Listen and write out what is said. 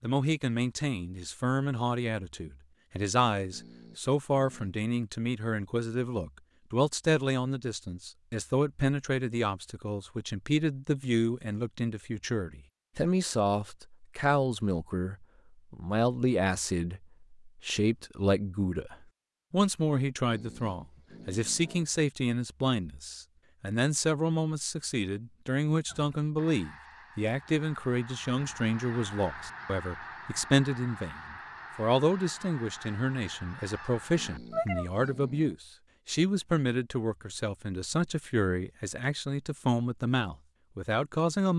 The Mohican maintained his firm and haughty attitude, and his eyes, so far from deigning to meet her inquisitive look, dwelt steadily on the distance, as though it penetrated the obstacles which impeded the view and looked into futurity. Semi-soft, cow's milker, mildly acid, shaped like Gouda. Once more he tried the throng, as if seeking safety in its blindness, and then several moments succeeded, during which Duncan believed the active and courageous young stranger was lost, however, expended in vain. For although distinguished in her nation as a proficient in the art of abuse, she was permitted to work herself into such a fury as actually to foam at the mouth, without causing a